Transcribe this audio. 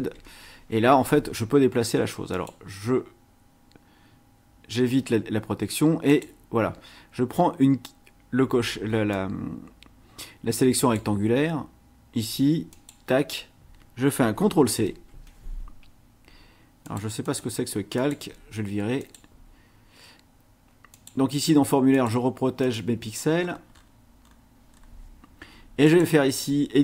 Et là, en fait, je peux déplacer la chose. Alors, j'évite la protection et voilà. Je prends la sélection rectangulaire, ici, tac, je fais un CTRL-C. Alors, je ne sais pas ce que c'est que ce calque, je vais le virer. Donc ici, dans formulaire, je reprotège mes pixels. Et je vais faire ici